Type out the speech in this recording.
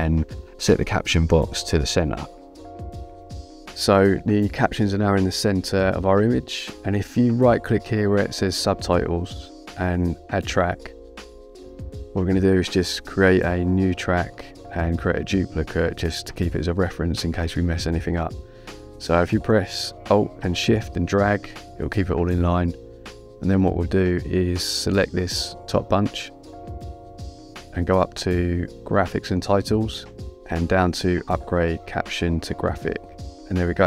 and set the caption box to the center. So the captions are now in the center of our image, and if you right click here where it says subtitles and add track, what we're going to do is just create a new track and create a duplicate just to keep it as a reference in case we mess anything up. So if you press Alt and Shift and drag, it'll keep it all in line. And then what we'll do is select this top bunch and go up to graphics and titles and down to upgrade caption to graphic. And there we go.